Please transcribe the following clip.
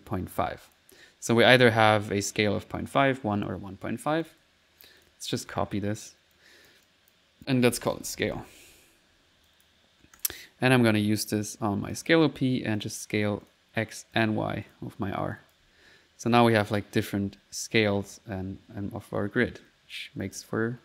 0.5. So we either have a scale of 0.5, 1, or 1.5. Let's just copy this. And let's call it scale. And I'm going to use this on my scale OP and just scale X and Y of my R. So now we have like different scales and of our grid, which makes for